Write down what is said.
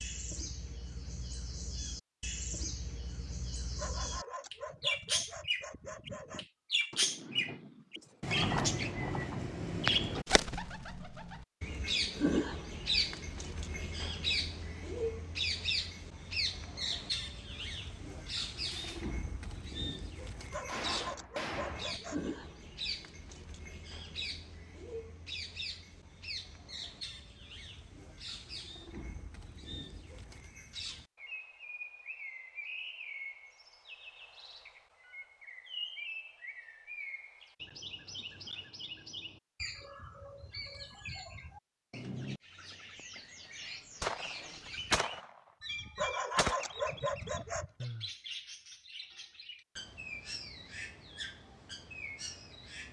(no speech)